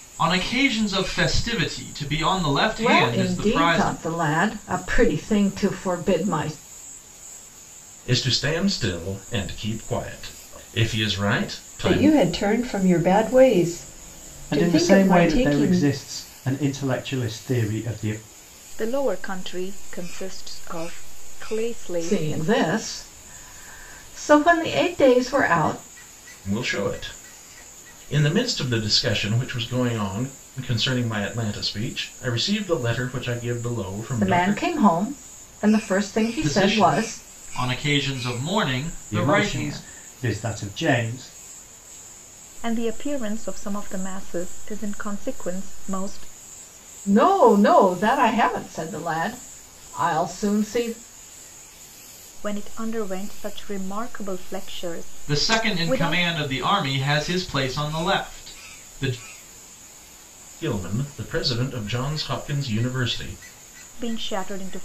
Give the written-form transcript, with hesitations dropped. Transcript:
On occasions of festivity, to be on the left hand is the prize. Well, indeed, thought the lad, a pretty thing to forbid my... is to stand still and keep quiet. If he is right, time... That you had turned from your bad ways. And in the same way that there exists an intellectualist theory of the... The lower country consists of clay slates. Seeing this, so when the 8 days were out... We'll show it. In the midst of the discussion which was going on concerning my Atlanta speech, I received the letter which I give below from the man came home, and the first thing he said was... On occasions of mourning, the writings... is that of James. And the appearance of some of the masses is in consequence most... No, that I haven't, said the lad. I'll soon see... When it underwent such remarkable flexures... The second in command of the army has his place on the left. Gilman, the president of Johns Hopkins University. Being shattered into